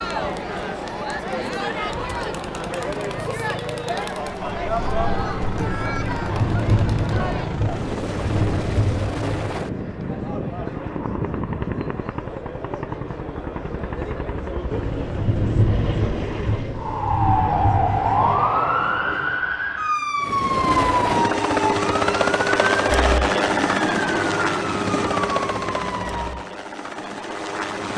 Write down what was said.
(no speech)